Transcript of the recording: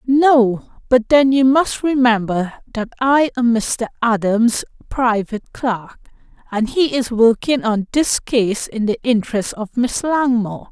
No, but then you must remember that I am Mr. Adams' private clerk, and he is working on this case in the interest of Miss Langmore.